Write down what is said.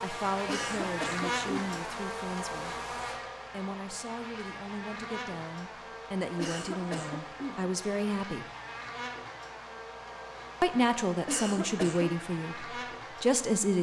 I followed the carriage in which you and your 3 friends were. And when I saw you were the only one to get down, and that you went in alone, I was very happy. Quite natural that someone should be waiting for you, just as it is